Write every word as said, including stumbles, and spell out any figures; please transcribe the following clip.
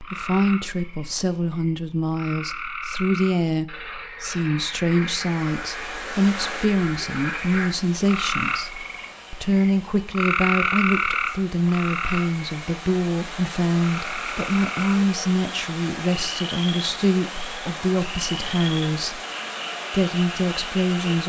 A fine trip of several hundred miles through the air, seeing strange sights and experiencing new sensations. Turning quickly about, I looked through the narrow panes of the door and found that my eyes naturally rested on the stoop of the opposite house. Getting the explosions